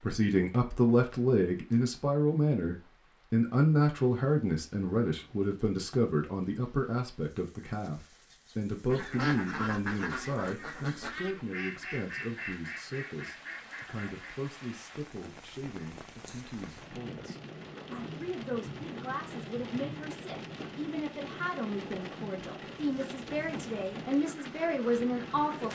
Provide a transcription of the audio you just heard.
Proceeding up the left leg in a spiral manner, an unnatural hardness and reddish would have been discovered on the upper aspect of the calf, and above the knee and on the inner side an extraordinary expanse of bruised surface, a kind of closely stippled shading of contused points. 3 of those big glasses would have made her sick, even if it had only been cordial. Venus is buried today, and Mrs. Barry was in an awful